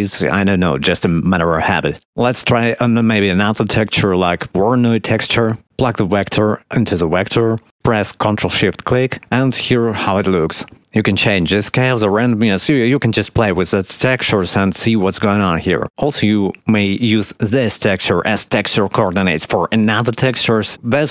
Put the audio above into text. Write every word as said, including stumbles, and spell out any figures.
I don't know, just a matter of habit. Let's try um, maybe another texture like Voronoi texture. Plug the vector into the vector, press control shift click, and here how it looks. You can change the scales around me, so you can just play with the textures and see what's going on here. Also, you may use this texture as texture coordinates for another textures. That's